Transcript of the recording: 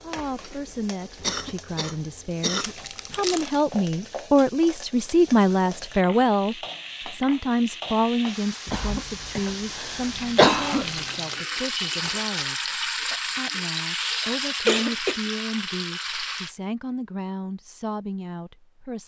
"Ah, Percinet," she cried in despair, "come and help me, or at least receive my last farewell." Sometimes falling against the trunks of trees, sometimes covering herself with bushes and flowers. At last, overcome with fear and grief, she sank on the ground, sobbing out her